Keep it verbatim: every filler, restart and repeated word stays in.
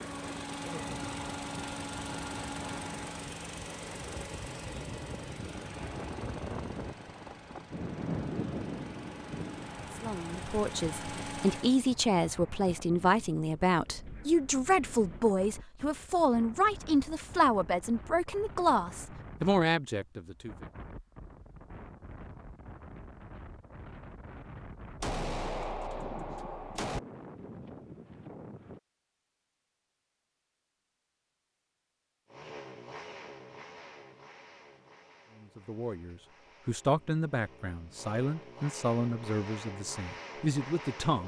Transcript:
Porches, and easy chairs were placed invitingly about. You dreadful boys, who have fallen right into the flower beds and broken the glass. The more abject of the two victims. Of the warriors, who stalked in the background, silent and sullen observers of the scene. Is it with the tongue